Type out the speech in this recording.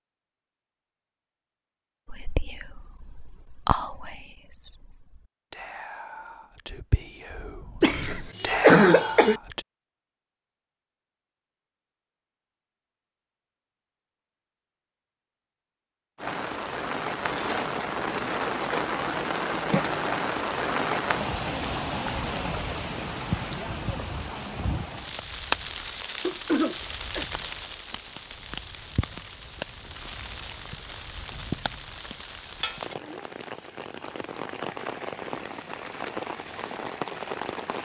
with you always. Dare to be you. Dare to